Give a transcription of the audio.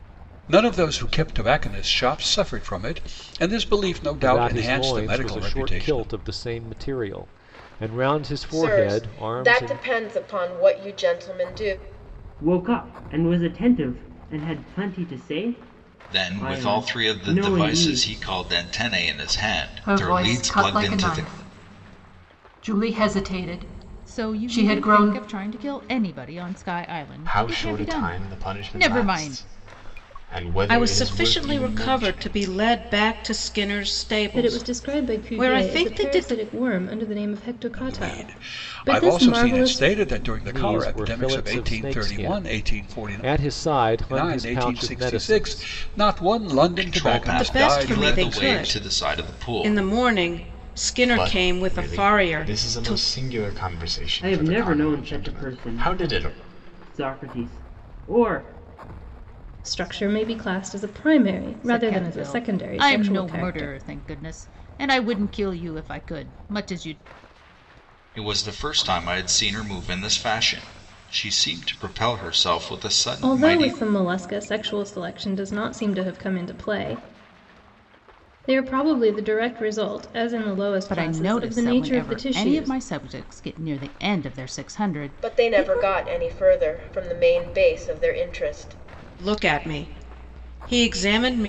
None of those who kept tobacconists' shops suffered from it, and this belief no doubt enhanced the medical reputation. About his loins was a short kilt of the same material, and round his forehead, arms, that depends upon what you gentlemen do. Woke up and was attentive and had plenty to say. Then, with all three of the devices he called antennae in his hand, their leads plugged into the... Julie hesitated. So you had grown think of trying to kill anybody on Sky Island. How short a time the punishment Never mind. And I was sufficiently recovered to be led back to Skinner's stables. But it was described by Cuvier where I think as a parasitic worm under the name of Hectocotyle. I've also seen it stated that during the cholera epidemics of 1831, 1849, at his side, and 1866, not one London tobacconist died. He led the way to the side of the pool. In the morning, Skinner came with a farrier. This is a most singular conversation. I have never known such a person. How did it? Socrates. Or... Structure may be classed as a primary, rather than as a secondary sexual character. I am no murderer, thank goodness, and I wouldn't kill you if I could, much as you... It was the first time I had seen her move in this fashion. She seemed to propel herself with a sudden Although with some mollusca, sexual selection does not seem to have come into play. They are probably the direct result, as in the lowest classes, of the nature of the tissues. Any of my subjects get near the end of their 600... But they never got any further from the main base of their interest. Look at me. He examined me.